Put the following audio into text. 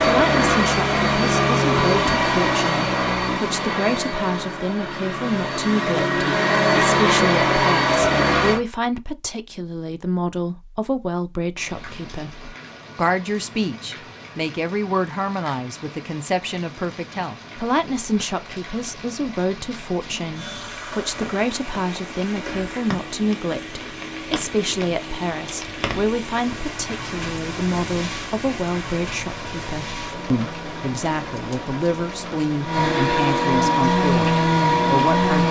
Doubtless shopkeepers was a road to fortune, which the greater part of them were careful not to neglect, especially at Paris, where we find particularly the model of a well-bred shopkeeper. Guard your speech. Make every word harmonize with the conception of perfect health. Politeness in shopkeepers is a road to fortune, which the greater part of them are careful not to neglect, especially at Paris, where we find particularly the model of a well-bred shopkeeper. Exactly what the liver, spleen, and pancreas are for, or what part